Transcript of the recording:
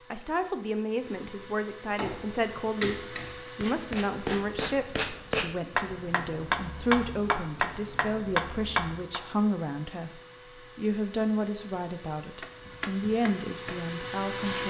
I stifled the amazement his words excited, and said coldly, "You must have met with some rich ships." She went to the window and threw it open to dispel the oppression which hung around her. "You have done what is right about it, and the end is beyond our control."